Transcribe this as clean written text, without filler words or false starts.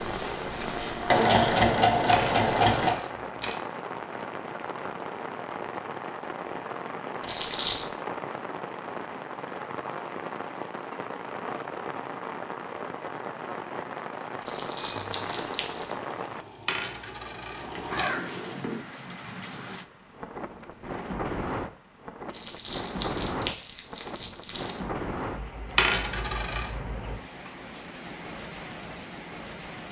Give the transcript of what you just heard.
(no speech)